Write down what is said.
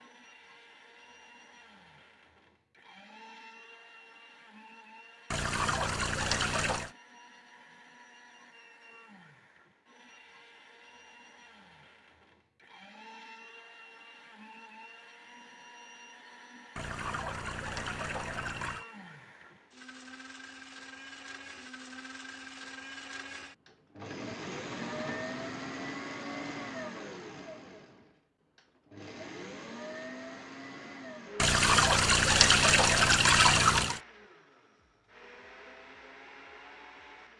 (no speech)